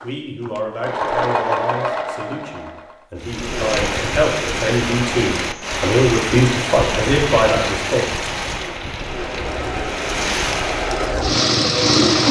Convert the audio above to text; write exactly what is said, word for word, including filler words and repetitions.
We who are about to carry our lives salute you, and he who tries to help defend you too, and will refuse to fight as if by that respect